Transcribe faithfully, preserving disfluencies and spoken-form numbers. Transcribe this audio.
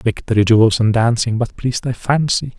victory jewels and dancing, but please thy fancy,